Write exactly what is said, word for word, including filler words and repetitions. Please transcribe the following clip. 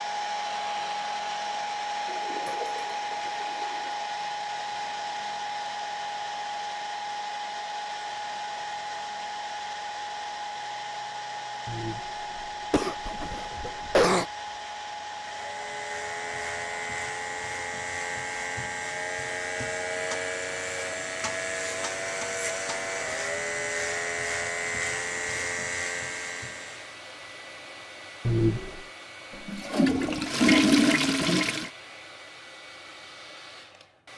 (no speech)